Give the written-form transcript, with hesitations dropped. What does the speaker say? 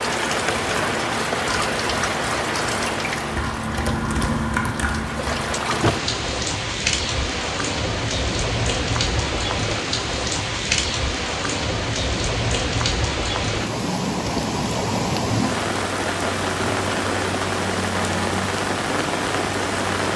(no speech)